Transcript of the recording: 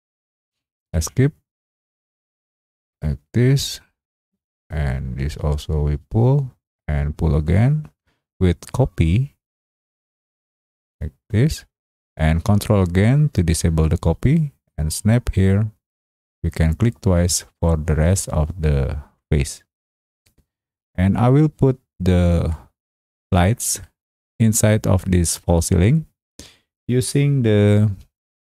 escape like this, and this also we pull and pull again with copy like this, and control again to disable the copy, and snap here. We can click twice for the rest of the face. And I will put the lights inside of this false ceiling using the